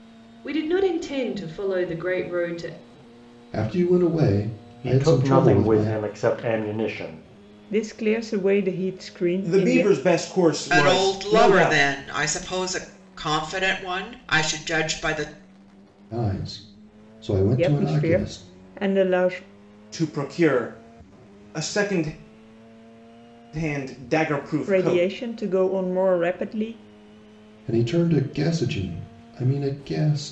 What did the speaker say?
We did not intend to follow the great road to... After you went away, he took nothing with him except ammunition. This clears away the heat screen. The Beaver's best course was... An old lover, then. I suppose a confident one? I should judge by the... eyes. So I went to an oculist. And allows... to procure a second-hand dagger-proof radiation coat. To go on more rapidly. And he turned a gasogen. I mean a gas